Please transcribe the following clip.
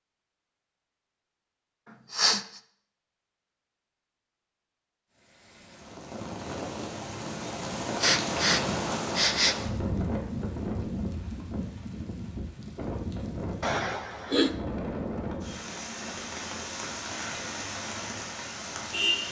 (no speech)